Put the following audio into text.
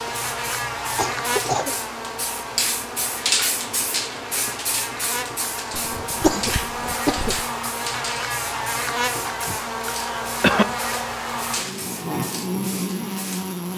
(no speech)